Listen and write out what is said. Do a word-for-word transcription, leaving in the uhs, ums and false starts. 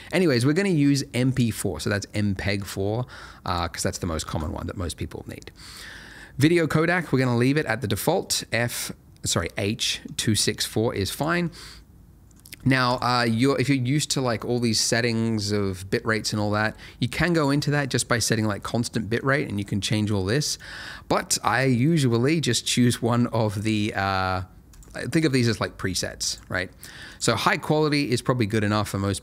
Anyways, we're going to use M P four. So that's M P E G four because uh, that's the most common one that most people need. Video codec, we're going to leave it at the default. F, sorry, H two sixty-four is fine. Now, uh, you're, if you're used to like all these settings of bit rates and all that, you can go into that just by setting like constant bit rate and you can change all this. But I usually just choose one of the, uh, think of these as like presets, right? So high quality is probably good enough for most